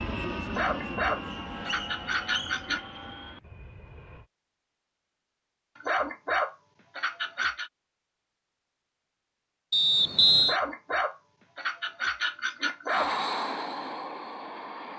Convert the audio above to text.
(no speech)